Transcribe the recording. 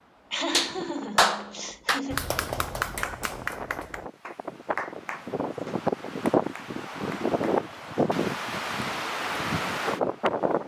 (no speech)